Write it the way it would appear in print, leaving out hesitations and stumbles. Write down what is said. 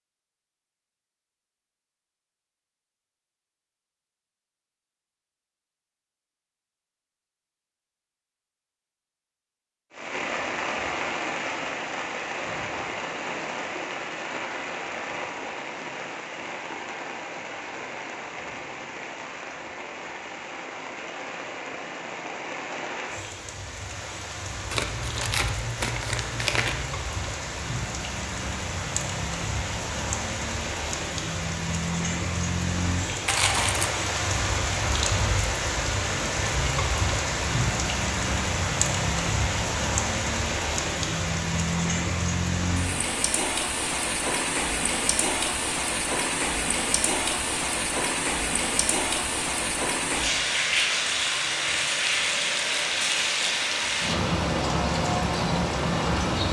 (no speech)